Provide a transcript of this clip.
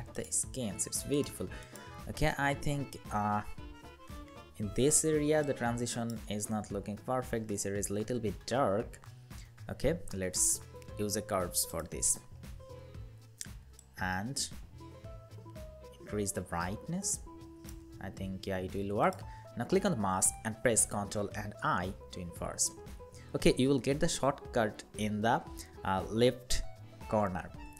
the skins. It's beautiful. Okay, I think in this area the transition is not looking perfect. This area is a little bit dark. Okay, let's use the curves for this and increase the brightness. I think yeah, it will work. Now click on the mask and press Ctrl and I to inverse. Okay, you will get the shortcut in the left corner.